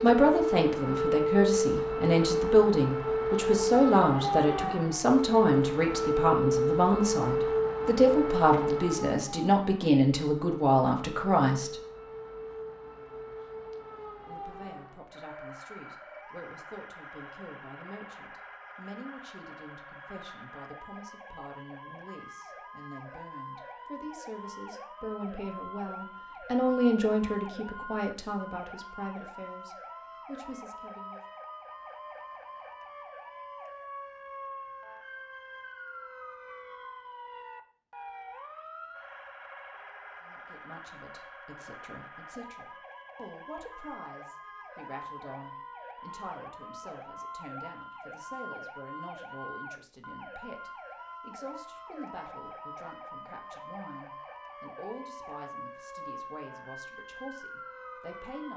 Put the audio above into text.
My brother thanked them for their courtesy and entered the building, which was so large that it took him some time to reach the apartments of the Barmecide. The devil part of the business did not begin until a good while after Christ. The purveyor propped it up in the street, where it was thought to have been killed by the merchant. Many were cheated into confession by the promise of pardon and release, and then burned. For these services, Berwin paid her well, and only enjoined her to keep a quiet tongue about his private affairs, which Mrs. Kevin get much of it, etc., etc. Oh, what a prize, he rattled on, entirely to himself as it turned out, for the sailors were not at all interested in a pet, exhausted from the battle or drunk from captured wine, and all despising the fastidious ways of Osterbridge Hawsey, they paid